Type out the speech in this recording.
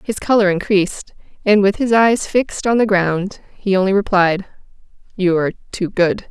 His color increased, and with his eyes fixed on the ground, he only replied, "You are too good."